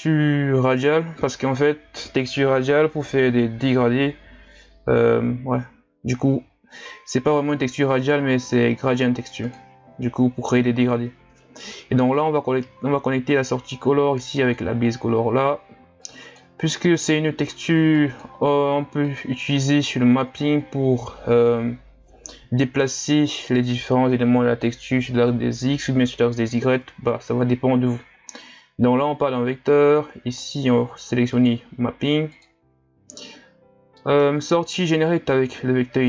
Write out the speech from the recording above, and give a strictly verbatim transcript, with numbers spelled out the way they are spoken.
texture radiale, parce qu'en fait, texture radiale pour faire des dégradés, euh, ouais, du coup, c'est pas vraiment une texture radiale, mais c'est gradient texture, du coup, pour créer des dégradés. Et donc là, on va connecter, on va connecter la sortie color ici avec la base color là. Puisque c'est une texture, euh, on peut utiliser sur le mapping pour euh, déplacer les différents éléments de la texture sur l'axe des X ou bien sur l'axe des Y, bah, ça va dépendre de vous. Donc là, on parle en vecteur. Ici, on va sélectionner mapping. Euh, sortie générée avec le vecteur